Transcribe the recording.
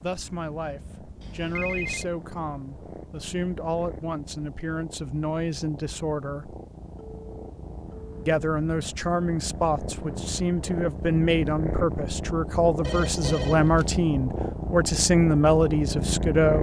Thus my life, generally so calm, assumed all at once an appearance of noise and disorder. Together in those charming spots which seemed to have been made on purpose to recall the verses of Lamartine or to sing the melodies of Scudo.